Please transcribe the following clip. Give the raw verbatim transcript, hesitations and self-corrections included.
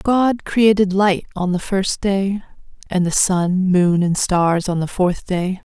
God created light on the first day, and the sun, moon, and stars on the fourth day.